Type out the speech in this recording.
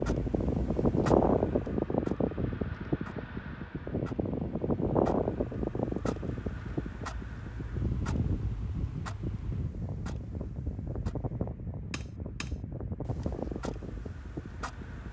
(no speech)